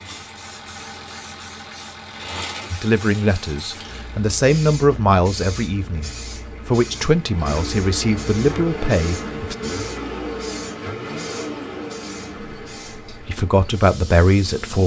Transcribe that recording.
delivering letters, and the same number of miles every evening, for which 20 miles he received the liberal pay of... He forgot about the berries at 4